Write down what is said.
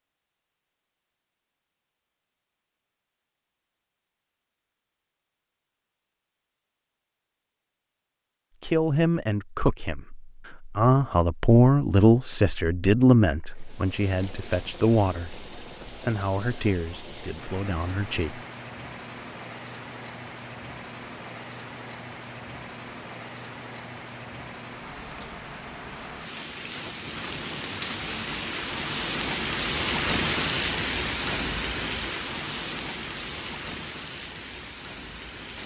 Kill him and cook him. Ah, how the poor little sister did lament when she had to fetch the water, and how her tears did flow down her cheek.